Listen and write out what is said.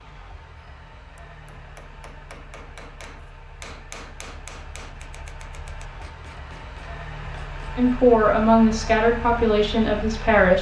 And poor among the scattered population of his parish,